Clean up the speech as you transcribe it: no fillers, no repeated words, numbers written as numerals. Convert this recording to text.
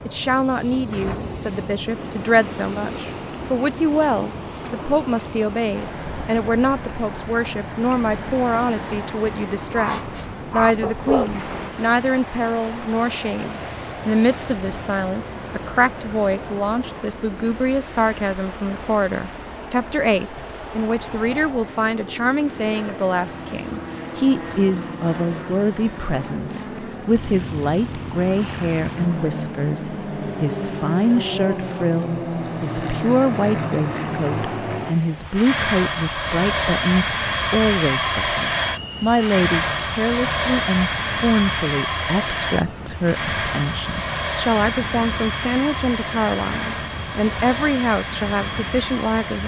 "It shall not need you," said the Bishop, "to dread so much. For wit you well, the Pope must be obeyed, and it were not the Pope's worship, nor my poor honesty to wit you distressed, neither the Queen, neither in peril nor shamed." In the midst of this silence, a cracked voice launched this lugubrious sarcasm from the corridor. Chapter 8, in which the reader will find a charming saying of the last king. "He is of a worthy presence, with his light grey hair and whiskers, his fine shirt frill, his pure white waistcoat, and his blue coat with bright buttons always buttoned." My lady carelessly and scornfully abstracts her attention. "Shall I perform from Sandwich unto Carlisle, and every house shall have sufficient livelihood.